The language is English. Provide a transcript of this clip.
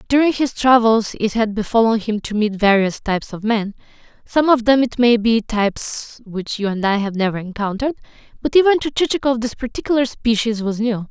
During his travels, it had befallen him to meet various types of men. Some of them it may be types which you and I have never encountered, but even to Chichikov this particular species was new.